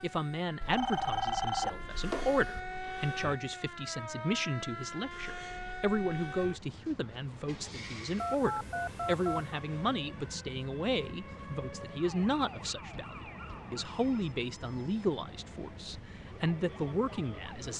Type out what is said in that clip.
If a man advertises himself as an orator and charges 50 cents admission to his lecture, everyone who goes to hear the man votes that he is an orator. Everyone having money but staying away votes that he is not of such value. It is wholly based on legalized force, and that the working man is a